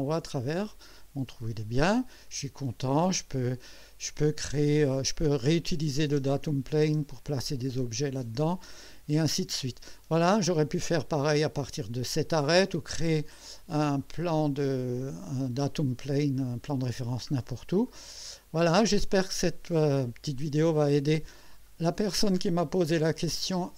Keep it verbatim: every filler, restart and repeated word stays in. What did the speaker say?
On voit à travers, mon trou il est bien, je suis content, je peux, je peux créer, euh, je peux réutiliser le datum plane pour placer des objets là-dedans, et ainsi de suite. Voilà, j'aurais pu faire pareil à partir de cette arête, ou créer un plan de un datum plane, un plan de référence n'importe où. Voilà, j'espère que cette euh, petite vidéo va aider la personne qui m'a posé la question